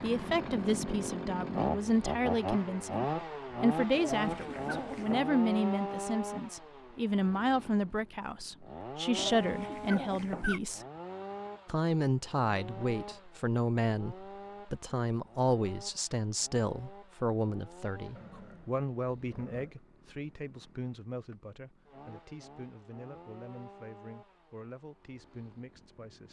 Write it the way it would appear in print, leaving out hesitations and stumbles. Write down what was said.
The effect of this piece of dogma was entirely convincing, and for days afterwards, whenever Minnie meant The Simpsons, even a mile from the brick house, she shuddered and held her peace. Time and tide wait for no man, but time always stands still for a woman of 30. 1 well-beaten egg, 3 tablespoons of melted butter, and a teaspoon of vanilla or lemon flavoring, or a level teaspoon of mixed spices.